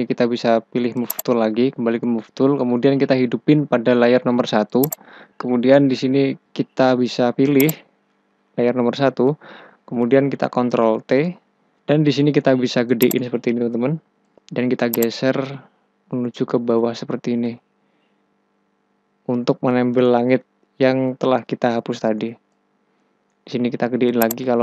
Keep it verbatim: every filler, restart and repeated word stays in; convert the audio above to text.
kita bisa pilih move tool lagi, kembali ke move tool, kemudian kita hidupin pada layer nomor satu. Kemudian di sini kita bisa pilih layer nomor satu, kemudian kita kontrol T, dan di sini kita bisa gedein seperti ini teman-teman, dan kita geser menuju ke bawah seperti ini untuk menempel langit yang telah kita hapus tadi. Di sini kita gedein lagi kalau